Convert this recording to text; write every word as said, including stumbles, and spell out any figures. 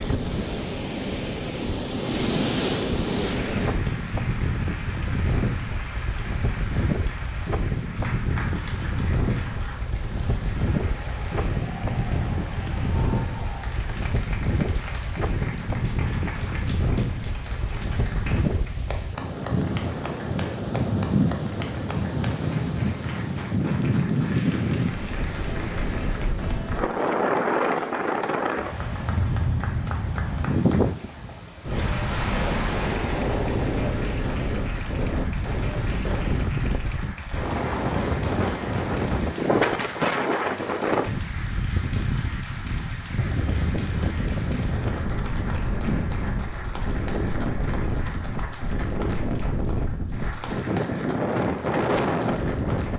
(no speech)